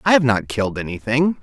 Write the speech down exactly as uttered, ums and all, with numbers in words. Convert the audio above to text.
I have not killed anything.